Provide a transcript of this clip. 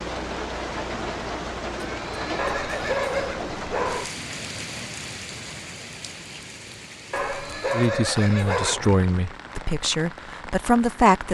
Really saying you are destroying me. The picture, but from the fact that